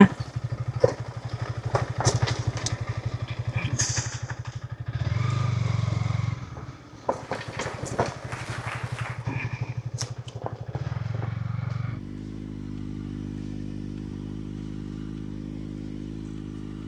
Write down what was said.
(no speech)